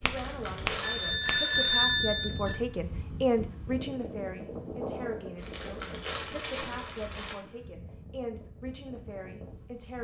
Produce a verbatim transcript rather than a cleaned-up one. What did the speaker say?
He ran along the highway, took the path he had before taken, and, reaching the ferry, interrogated the ghost. Took the path he had before taken, and, reaching the ferry, interrogated